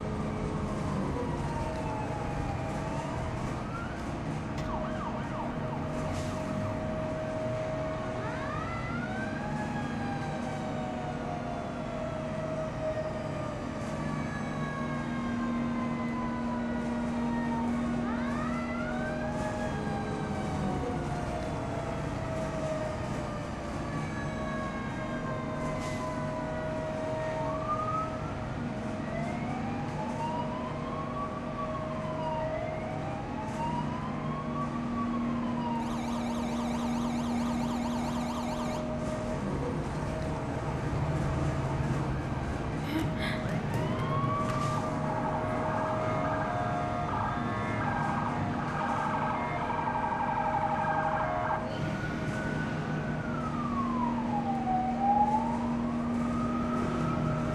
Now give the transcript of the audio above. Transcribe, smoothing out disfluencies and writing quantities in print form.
(no speech)